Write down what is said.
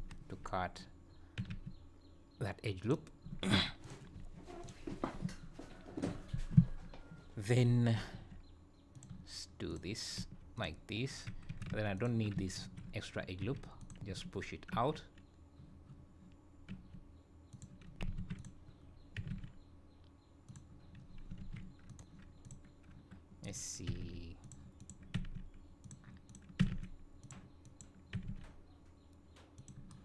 to cut that edge loop. Then let's do this like this. Then I don't need this extra edge loop, just push it out. Let's see.